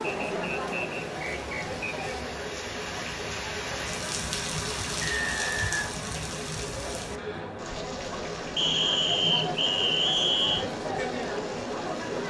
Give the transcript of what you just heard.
(no speech)